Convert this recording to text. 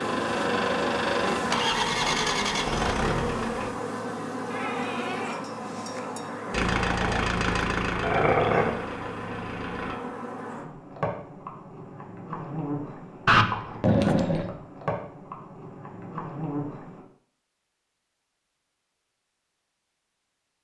(no speech)